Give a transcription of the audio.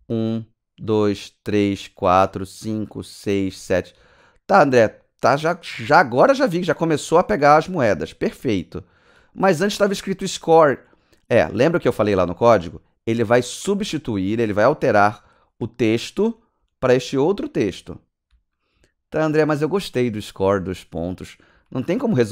1, 2, 3, 4, 5, 6, 7. Tá, André, tá, agora já vi que já começou a pegar as moedas. Perfeito. Mas antes estava escrito score. Lembra que eu falei lá no código? Ele vai substituir, ele vai alterar o texto para este outro texto. Tá, André, mas eu gostei do score dos pontos. Não tem como resolver